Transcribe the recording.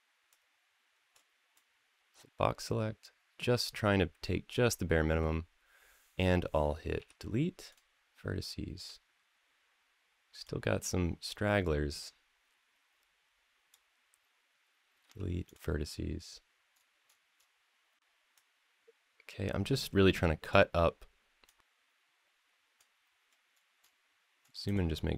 So box select, just trying to take just the bare minimum, and I'll hit delete vertices. Still got some stragglers. Delete vertices. Okay, I'm just really trying to cut up. Zoom in, just make